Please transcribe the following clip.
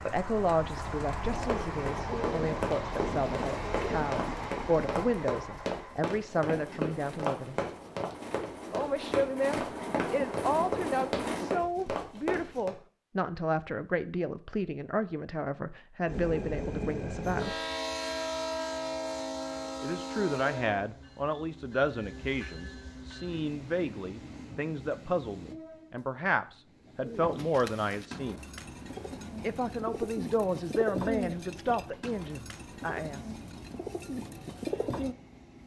For Echo Lodge is to be left just as it is, only of course outside the town, board up the windows, and every summer they're coming down to live in it. Oh, Monsieur le Maire, it has all turned out to be so beautiful. Not until after a great deal of pleading and argument, however, had Billy been able to bring this about. It is true that I had, on at least a dozen occasions, seen vaguely things that puzzled me, and perhaps had felt more than I had seen. If I can open these doors, is there a man who can stop the engine? I asked.